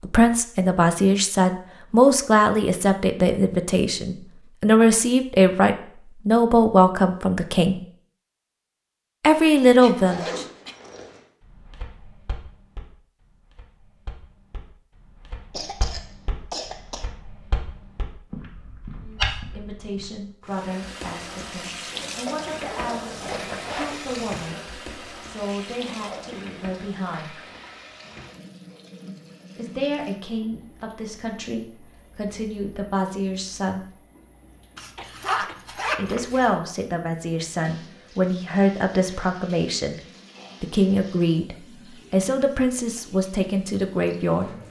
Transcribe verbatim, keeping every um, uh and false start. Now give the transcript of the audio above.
The prince and the vazir's son most gladly accepted the invitation, and received a right noble welcome from the king. Every little village, invitation brother asked the king, and one of the elders took the woman, so they had to leave her behind. Is there a king of this country? Continued the vazir's son. It is well, said the vazir's son, when he heard of this proclamation. The king agreed, and so the princess was taken to the graveyard